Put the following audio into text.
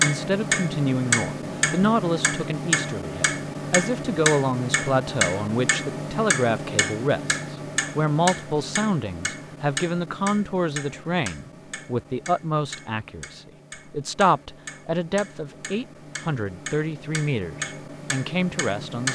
Instead of continuing north, the Nautilus took an easterly head, as if to go along this plateau on which the telegraph cable rests, where multiple soundings have given the contours of the terrain with the utmost accuracy. It stopped at a depth of 833 meters and came to rest on the